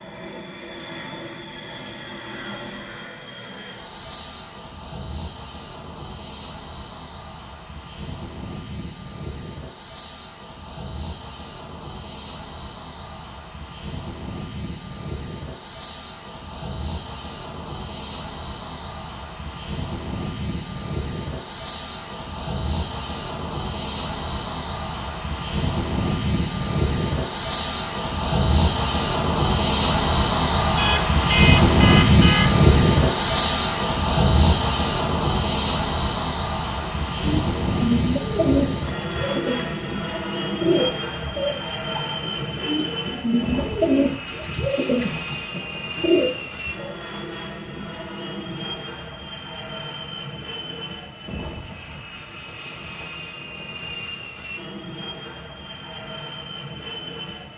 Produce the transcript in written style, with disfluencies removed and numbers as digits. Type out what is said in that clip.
(no speech)